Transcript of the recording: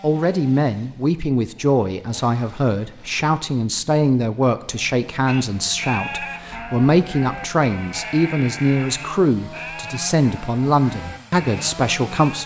Already men, weeping with joy, as I have heard, shouting and staying their work to shake hands and shout, were making up trains, even as near as Crewe, to descend upon London. Haggard special